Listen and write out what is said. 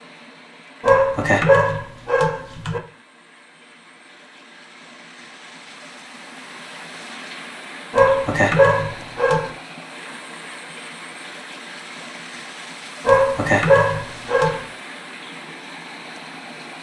Okay. Okay. Okay.